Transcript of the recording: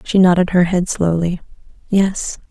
She nodded her head slowly. Yes,